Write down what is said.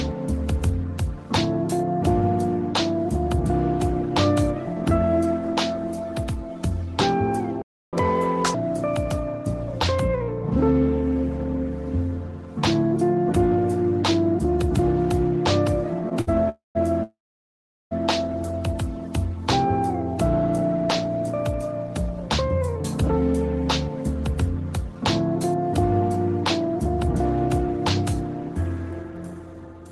(no speech)